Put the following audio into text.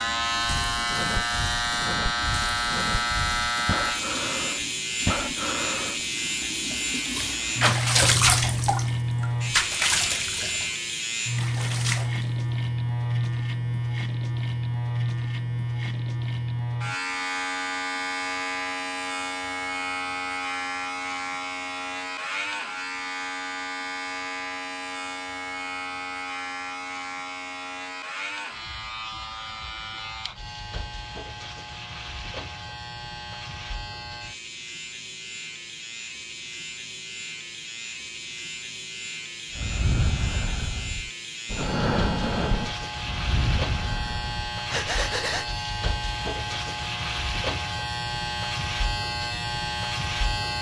(no speech)